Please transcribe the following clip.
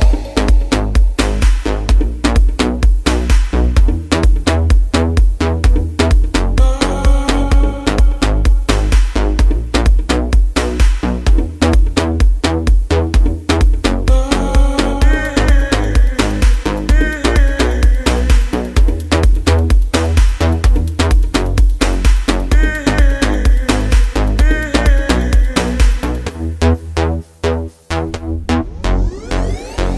(no speech)